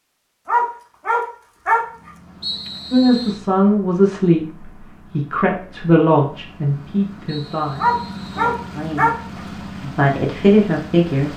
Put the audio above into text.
As soon as the sun was asleep, he crept to the lodge and peeped inside. But it fitted her figure